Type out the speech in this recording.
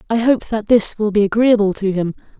I hope that this will be agreeable to him,